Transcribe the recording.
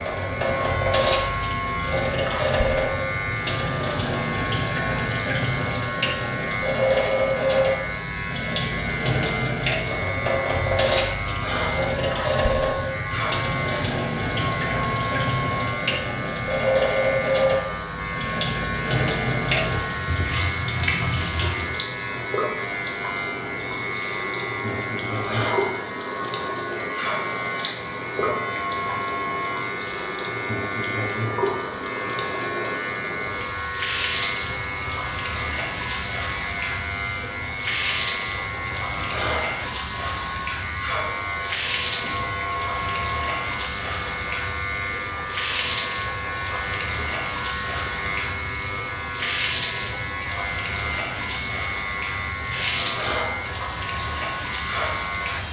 (no speech)